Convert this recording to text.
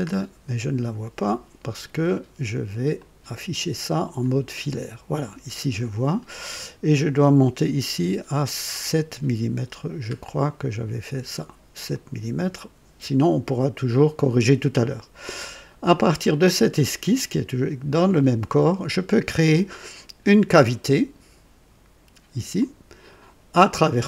mais je ne la vois pas parce que je vais afficher ça en mode filaire. Voilà, ici je vois, et je dois monter ici à 7 mm. Je crois que j'avais fait ça, 7 mm. Sinon, on pourra toujours corriger tout à l'heure. À partir de cette esquisse, qui est toujours dans le même corps, je peux créer une cavité, ici, à travers